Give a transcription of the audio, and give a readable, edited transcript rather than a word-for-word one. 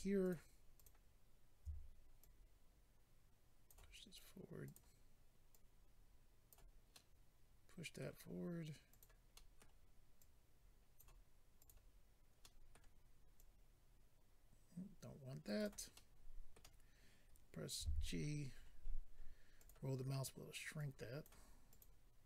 here. Push this forward. Push that forward. Don't want that. Press G. Roll the mouse wheel to shrink that.